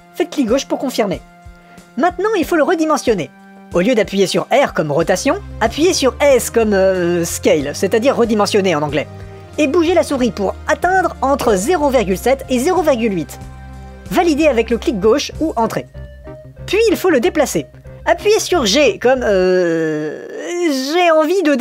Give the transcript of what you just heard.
Faites clic gauche pour confirmer. Maintenant, il faut le redimensionner. Au lieu d'appuyer sur R comme rotation, appuyez sur S comme scale, c'est-à-dire redimensionner en anglais. Et bougez la souris pour atteindre entre 0,7 et 0,8. Validez avec le clic gauche ou Entrée. Puis il faut le déplacer. Appuyez sur G comme j'ai envie de